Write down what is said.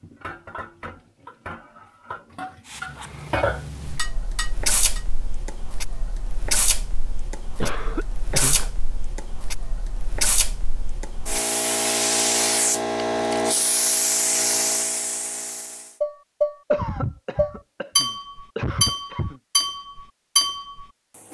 (no speech)